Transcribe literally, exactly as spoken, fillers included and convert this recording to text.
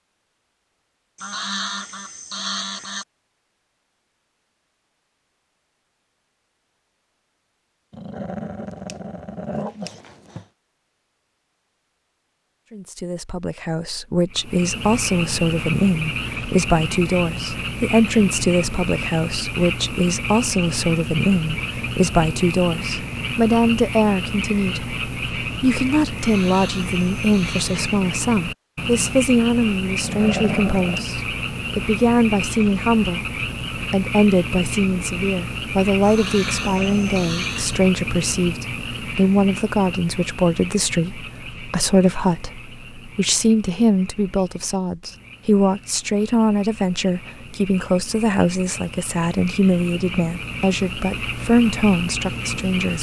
Entrance to this public house, which is also a sort of an inn, is by two doors. The entrance to this public house, which is also a sort of an inn, is by two doors. Madame de R. continued, "You cannot obtain lodgings in an inn for so small a sum." His physiognomy was strangely composed. It began by seeming humble, and ended by seeming severe. By the light of the expiring day, the stranger perceived, in one of the gardens which bordered the street, a sort of hut, which seemed to him to be built of sods. He walked straight on at a venture, keeping close to the houses like a sad and humiliated man. Measured but firm tone struck the stranger as